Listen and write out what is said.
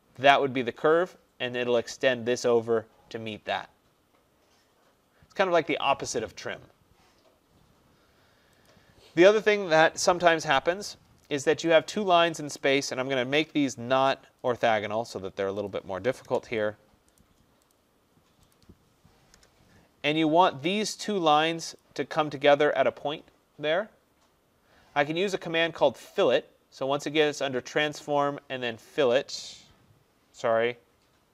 that would be the curve, and it'll extend this over to meet that. It's kind of like the opposite of trim. The other thing that sometimes happens is that you have two lines in space, and I'm going to make these not orthogonal so that they're a little bit more difficult here. And you want these two lines to come together at a point there. I can use a command called fillet. So once again, it's under transform and then fillet. Sorry,